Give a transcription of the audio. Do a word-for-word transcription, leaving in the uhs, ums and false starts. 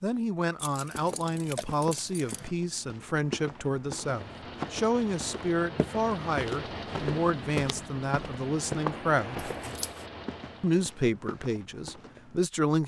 Then he went on outlining a policy of peace and friendship toward the South, showing a spirit far higher and more advanced than that of the listening crowd. Newspaper pages, Mister Lincoln